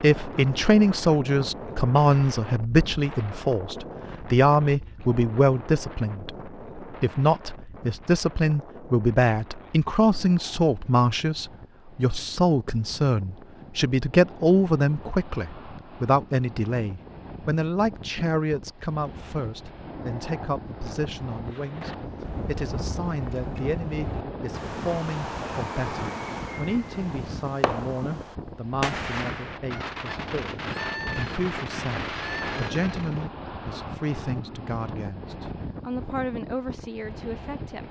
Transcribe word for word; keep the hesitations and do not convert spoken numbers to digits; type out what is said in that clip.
If in training soldiers commands are habitually enforced, the army will be well disciplined. If not, its discipline will be bad. In crossing salt marshes, your sole concern should be to get over them quickly, without any delay. When the light chariots come out first and take up a position on the wings, it is a sign that the enemy is forming for battle. When eating beside a mourner, the master never ate his fill. Confucius said, "A gentleman has three things to guard against." On the part of an overseer to affect him.